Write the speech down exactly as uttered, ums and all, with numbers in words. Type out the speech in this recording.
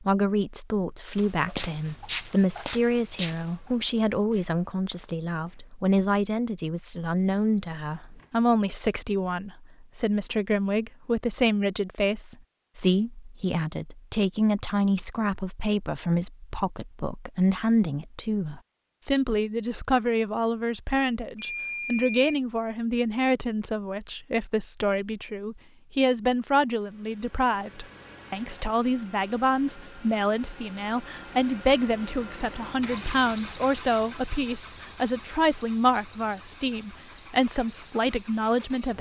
Marguerite's thoughts flew back to him, the mysterious hero whom she had always unconsciously loved, when his identity was still unknown to her. "I'm only sixty-one, said Mister Grimwig, with the same rigid face. "See," he added, taking a tiny scrap of paper from his pocket-book and handing it to her. "Simply the discovery of Oliver's parentage, and regaining for him the inheritance of which, if this story be true, he has been fraudulently deprived. Thanks to all these vagabonds, male and female, and beg them to accept a hundred pounds or so apiece as a trifling mark of our esteem, and some slight acknowledgment of